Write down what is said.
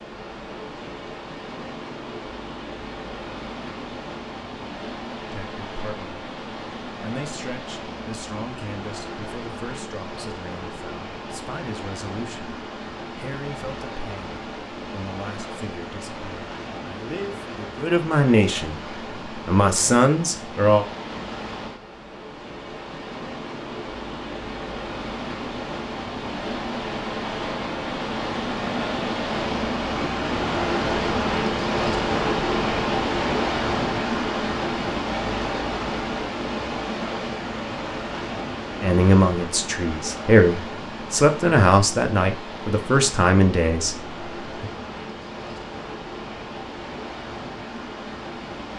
And they stretched the strong canvas before the first drops of rain fell. Despite his resolution, Harry felt a pang when the last figure disappeared. I live for the good of my nation, and my sons are all... standing among its trees. Harry slept in a house that night for the first time in days.